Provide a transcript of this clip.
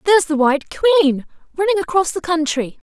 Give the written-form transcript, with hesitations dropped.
There's the White Queen, running across the country.